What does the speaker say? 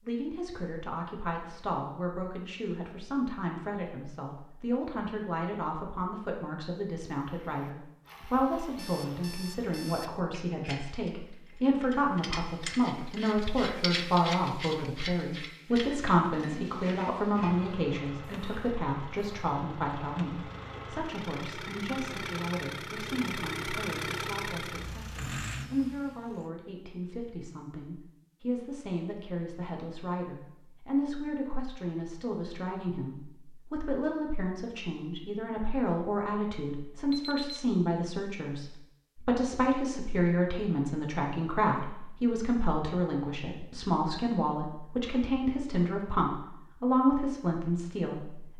Leaving his critter to occupy the stall where Broken Shoe had for some time fretted himself, the old hunter glided off upon the footmarks of the dismounted rider. While thus absorbed in considering what course he had best take, he had forgotten the puff of smoke and the report heard far off over the prairie. With this confidence he cleared out from among the acacias and took the path just trodden by Calhoun. Such a horse, and just such a rider, was seen upon the prairie of southwestern Texas in the year of our Lord 1850-something. He is the same that carries the headless rider, and this weird equestrian is still bestriding him, with but little appearance of change, either in apparel or attitude, since first seen by the searchers. But despite his superior attainments in the tracking craft, he was compelled to relinquish it, a small skin wallet, which contained his tinder of pump, along with his flint and steel,